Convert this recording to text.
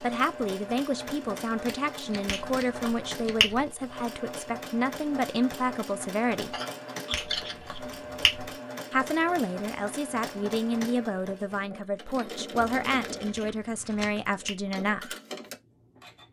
But happily the vanquished people found protection in a quarter from which they would once have had to expect nothing but implacable severity. Half an hour later, Elsie sat reading in the abode of the vine-covered porch, while her aunt enjoyed her customary after-dinner nap.